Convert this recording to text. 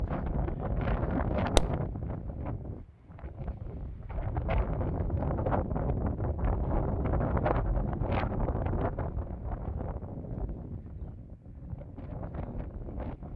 (no speech)